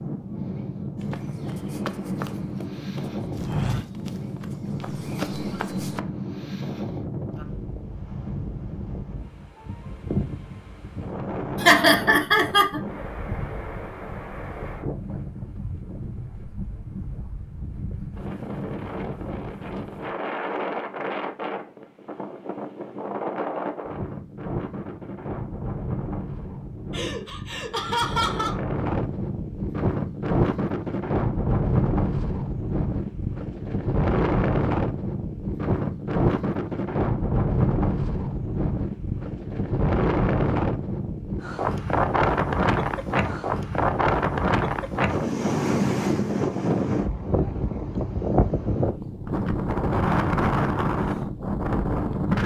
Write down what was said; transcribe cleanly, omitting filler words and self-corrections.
(no speech)